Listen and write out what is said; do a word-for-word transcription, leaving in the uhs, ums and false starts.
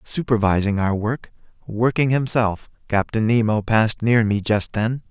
Supervising our work, working himself, Captain Nemo passed near me just then.